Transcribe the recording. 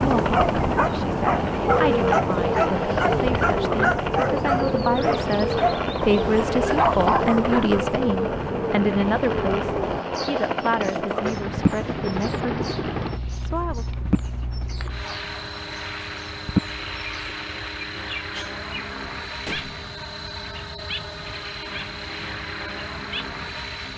she said. I do not mind that people say such things, because I know the Bible says, favor is deceitful, and beauty is vain. And in another place, he that flattereth his neighbor spreadeth the net for his feet. So I will...